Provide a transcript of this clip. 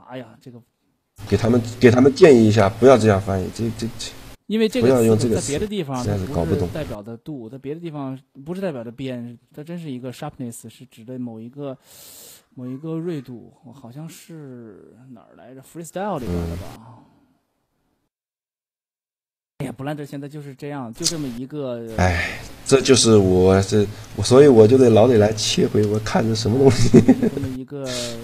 哎呀，这个给他们建议一下，不要这样翻译，因为这个词在别的地方它不是代表的度，在别的地方不是代表的边，它真是一个 sharpness， 是指的某一个锐度。我好像是哪儿来着 ？freestyle 里边的吧。哎呀，布兰特现在就是这样，就这么一个。哎，这就是我，所以我就老得来切回我看着什么东西。这么一个。